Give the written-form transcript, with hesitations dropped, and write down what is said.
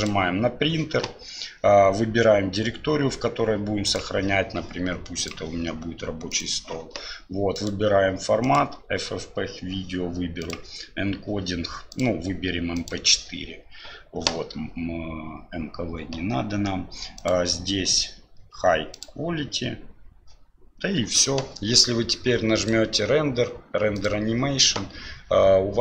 Нажимаем на принтер, выбираем директорию, в которой будем сохранять, например, пусть это у меня будет рабочий стол. Вот, выбираем формат, FFmpeg видео выберу, энкодинг, ну, выберем MP4. Вот, MKV не надо нам. Здесь High Quality. Да и все. Если вы теперь нажмете Render Animation, у вас